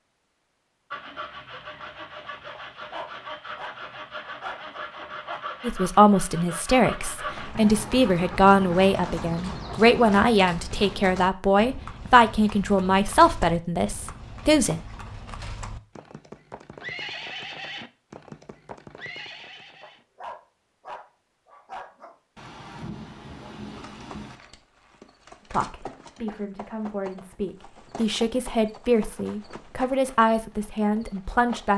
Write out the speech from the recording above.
Keith was almost in hysterics, and his fever had gone way up again. Great one I am to take care of that boy. If I can't control myself better than this. Goes in. Fuck. Wait for him to come forward and speak. He shook his head fiercely, covered his eyes with his hand, and plunged back